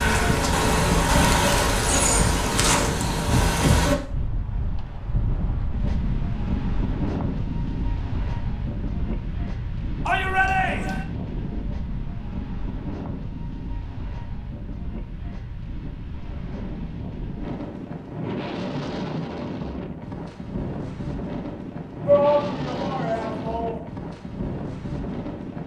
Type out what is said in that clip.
(no speech)